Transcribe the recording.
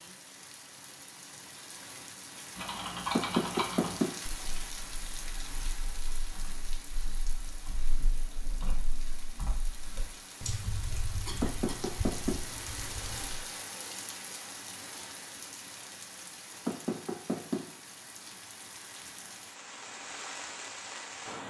(no speech)